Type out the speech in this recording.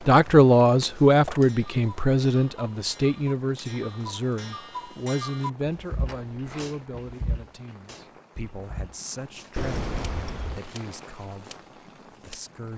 Dr. Laws, who afterward became president of the State University of Missouri, was an inventor of unusual ability and attainments. People had such trepidation that he was called the scourge